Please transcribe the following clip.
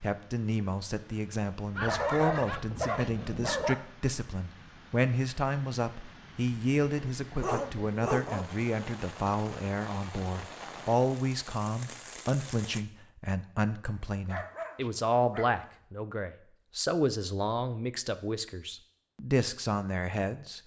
Captain Nemo set the example and was foremost in submitting to this strict discipline. When his time was up, he yielded his equipment to another and re-entered the foul air on board, always calm, unflinching, and uncomplaining. It was all black, no gray. So was his long, mixed-up whiskers. Discs on their heads,